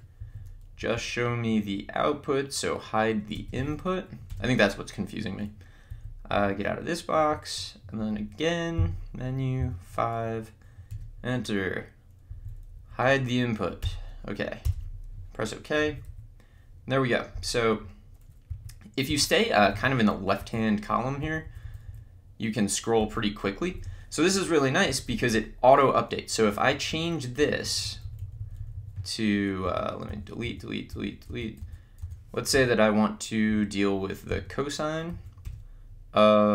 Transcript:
Just show me the output, so hide the input. I think that's what's confusing me. Get out of this box, and then again, menu, 5, enter. Hide the input. Okay, press OK. There we go. So if you stay kind of in the left-hand column here, you can scroll pretty quickly. So this is really nice because it auto-updates. So if I change this to, let me delete. Let's say that I want to deal with the cosine of